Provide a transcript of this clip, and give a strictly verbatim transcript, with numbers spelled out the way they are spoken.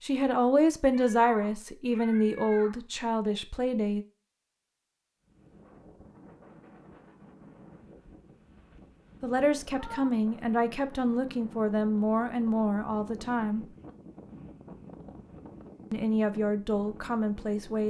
She had always been desirous, even in the old, childish playdates. The letters kept coming, and I kept on looking for them more and more all the time. In any of your dull, commonplace ways.